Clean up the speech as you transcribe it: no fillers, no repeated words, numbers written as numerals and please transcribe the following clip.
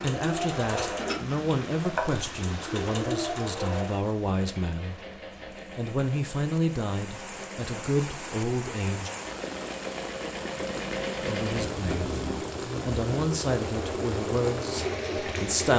And after that no one ever questioned the wondrous wisdom of our wise man, and when he finally died, at a good old age, over his grave, and on one side of it were the words, "Stand